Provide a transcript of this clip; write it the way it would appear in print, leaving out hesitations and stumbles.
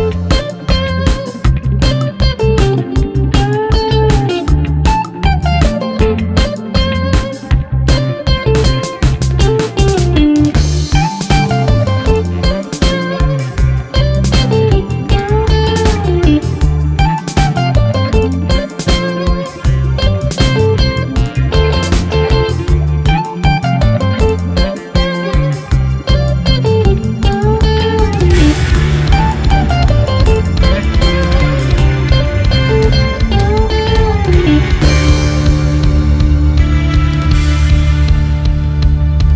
(no speech)